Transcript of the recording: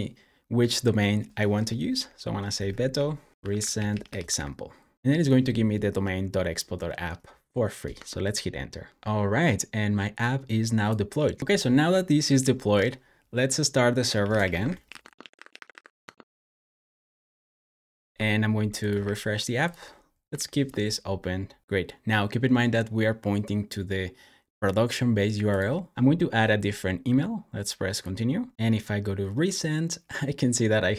which domain I want to use. So I'm going to say Beto recent example, and then it's going to give me the domain.expo.app for free. So let's hit enter. All right, and my app is now deployed. Okay, so now that this is deployed, let's start the server again. And I'm going to refresh the app. Let's keep this open. Great. Now keep in mind that we are pointing to the production-based URL. I'm going to add a different email. Let's press continue. And if I go to recent, I can see that I